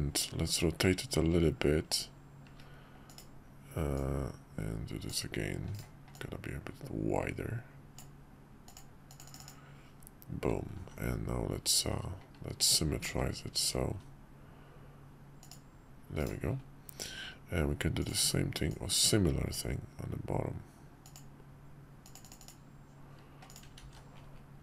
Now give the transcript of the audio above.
And let's rotate it a little bit. And do this again. Gonna be a bit wider. Boom. And now let's symmetrize it. So there we go. And we can do the same thing or similar thing on the bottom.